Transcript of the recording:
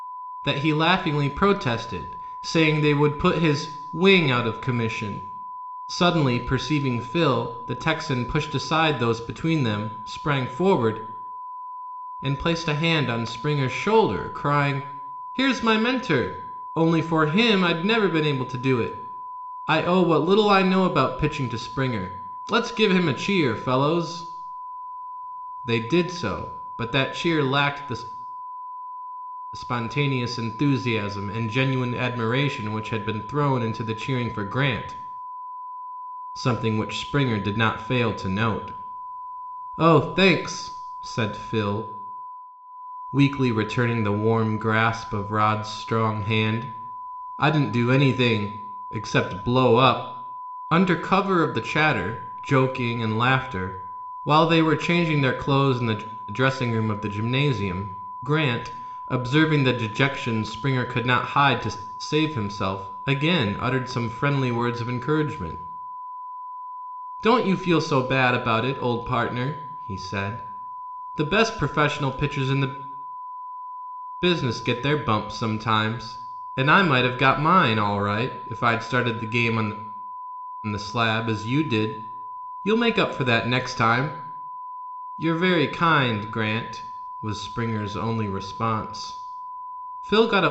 that he laughingly protested, saying they would put his wing out of commission. Suddenly perceiving Phil, the Texan pushed aside those between them, sprang forward, and placed a hand on Springer's shoulder, crying, "Here's my mentor! Only for him I'd never been able to do it. I owe what little I know about pitching to Springer. Let's give him a cheer, fellows." They did so, but that cheer lacked the spontaneous enthusiasm and genuine admiration which had been thrown into the cheering for Grant, something which Springer did not fail to note. "Oh, thanks," said Phil, weakly returning the warm grasp of Rod's strong hand. "I didn't do anything except blow up." Under cover of the chatter, joking, and laughter, while they were changing their clothes in the dressing room of the gymnasium, Grant, observing the dejection Springer could not hide to save himself, again uttered some friendly words of encouragement. "Don't you feel so bad about it, old partner," he said. "The best professional pitchers in the business get their bumps sometimes, and I might have got mine all right if I'd started the game on the slab as you did. You'll make up for that next time." "You're very kind, Grant," was Springer's only response. Phil got